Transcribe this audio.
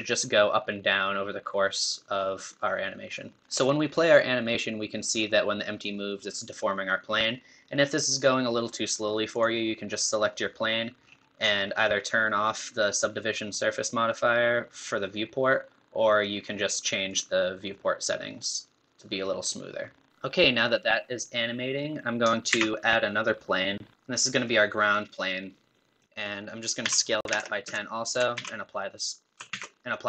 just go up and down over the course of our animation. So when we play our animation, we can see that when the empty moves, it's deforming our plane. And if this is going a little too slowly for you, you can just select your plane and either turn off the subdivision surface modifier for the viewport, or you can just change the viewport settings to be a little smoother. Okay, now that that is animating, I'm going to add another plane. This is going to be our ground plane, and I'm just going to scale that by 10 also, and apply